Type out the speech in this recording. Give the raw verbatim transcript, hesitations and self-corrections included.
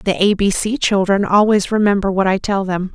The A B C children always remember what I tell them.